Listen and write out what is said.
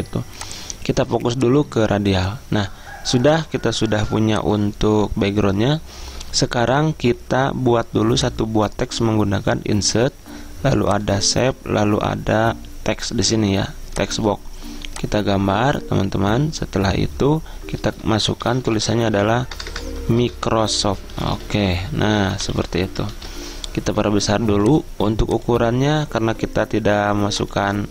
gitu. Kita fokus dulu ke radial. Nah, kita sudah punya untuk backgroundnya. Sekarang kita buat dulu satu buah teks menggunakan insert, lalu ada shape, lalu ada teks di sini ya, text box. Kita gambar, teman-teman. Setelah itu kita masukkan tulisannya adalah Microsoft. Oke, nah seperti itu. Kita perbesar dulu. Untuk ukurannya, karena kita tidak masukkan